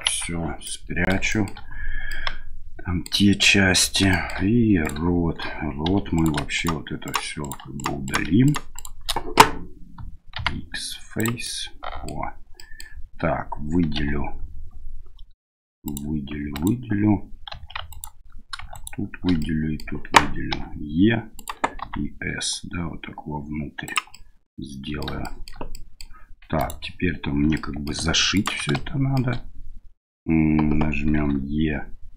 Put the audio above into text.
Все, спрячу. Там те части. И рот. Рот мы вообще вот это все как бы удалим. X-Face. О. Так, выделю. Выделю. Тут выделю и тут выделю. E и S. Да, вот так вовнутрь сделаю. Так, теперь там мне как бы зашить все это надо. Нажмем E